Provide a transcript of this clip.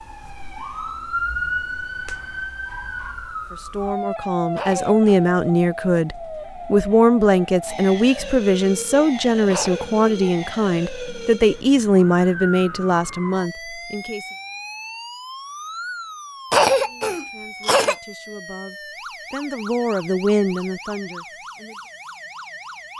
For storm or calm, as only a mountaineer could. With warm blankets and a week's provisions so generous in quantity and kind that they easily might have been made to last a month in case of translucent tissue above, then the roar of the wind and the thunder, and the